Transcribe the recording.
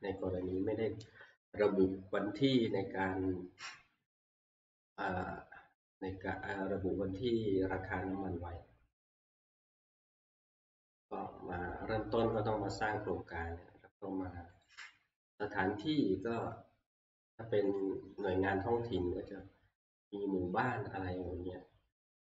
ในกรณีไม่ได้ระบุวันที่ในการระบุวันที่ราคาน้ำมันไว้ก็มาเริ่มต้นก็ต้องมาสร้างโครงการแล้วก็มาสถานที่ก็ถ้าเป็นหน่วยงานท้องถิ่นก็จะมีหมู่บ้านอะไรอย่างเงี้ย